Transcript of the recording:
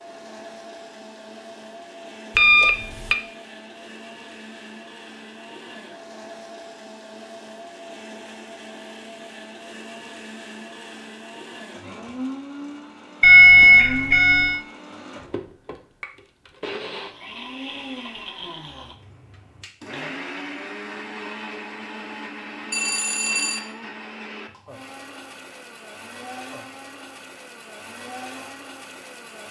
(no speech)